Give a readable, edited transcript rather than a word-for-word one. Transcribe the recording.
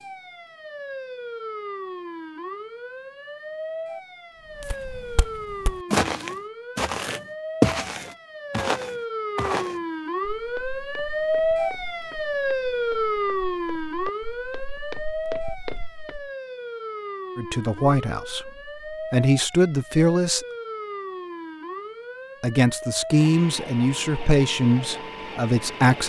To the White House, and he stood the fearless against the schemes and usurpations of its axis.